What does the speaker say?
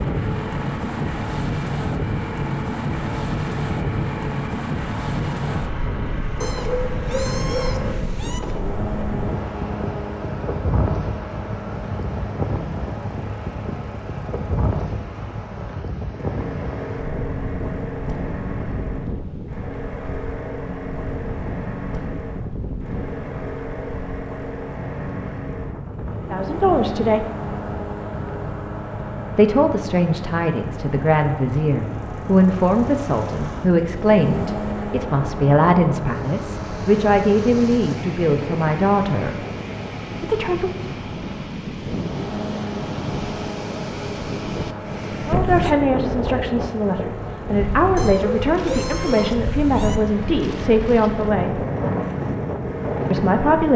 $1,000 today. They told the strange tidings to the Grand Vizier, who informed the Sultan, who exclaimed, "It must be Aladdin's palace, which I gave him leave to build for my daughter." The turtle. Followed D'Artagnan's instructions to the letter, and an hour later returned with the information that Fiammetta was indeed safely on her way. "Here's my population.